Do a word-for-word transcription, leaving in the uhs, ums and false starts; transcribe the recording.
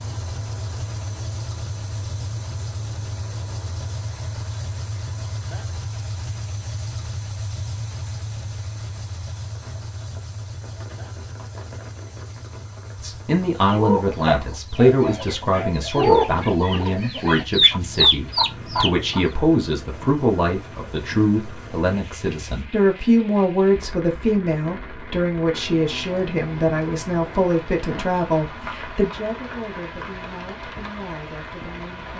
In the island of Atlantis, Plato is describing a sort of Babylonian or Egyptian city, to which he opposes the frugal life of the true Hellenic citizen. After a few more words for the female, during which she assured him that I was now fully fit to travel, the judge ordered that we mount and ride after the main